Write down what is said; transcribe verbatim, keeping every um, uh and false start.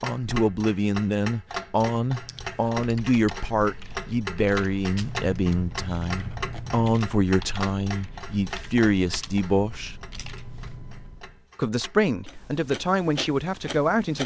On to oblivion then. On, on, and do your part, ye burying, ebbing tide. On for your time, ye furious debauch. Of the spring, and of the time when she would have to go out into